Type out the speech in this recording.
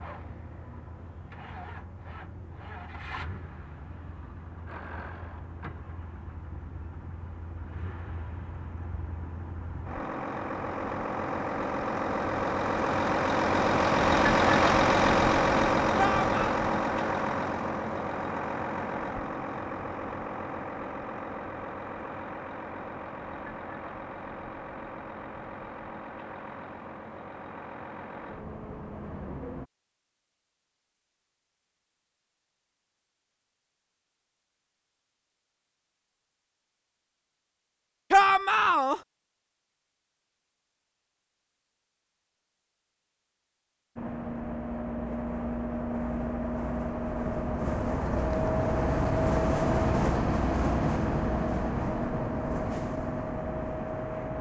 Come on!